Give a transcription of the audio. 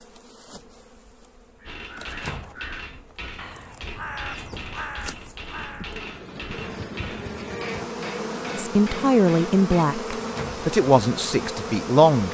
Entirely in black. That it wasn't 60 feet long.